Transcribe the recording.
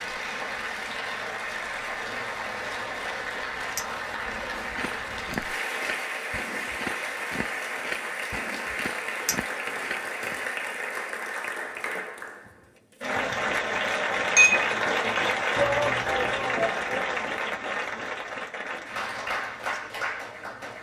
(no speech)